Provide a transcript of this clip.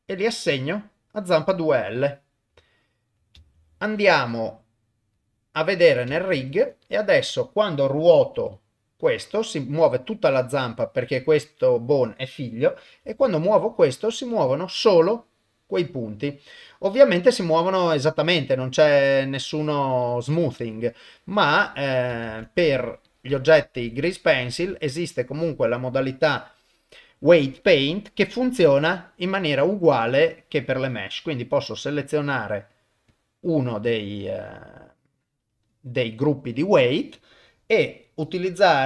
e li assegno a zampa 2L. Andiamo a vedere nel rig e adesso quando ruoto questo si muove tutta la zampa perché questo bone è figlio, e quando muovo questo si muovono solo quei punti. Ovviamente si muovono esattamente, non c'è nessuno smoothing, ma per gli oggetti Grease Pencil esiste comunque la modalità Weight Paint che funziona in maniera uguale che per le mesh, quindi posso selezionare uno dei gruppi di weight e utilizzare